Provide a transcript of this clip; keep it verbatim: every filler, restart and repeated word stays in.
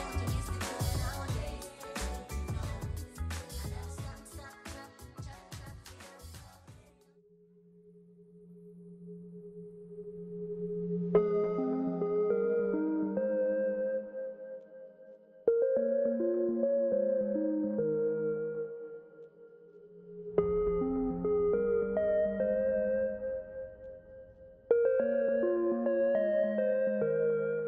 (no speech)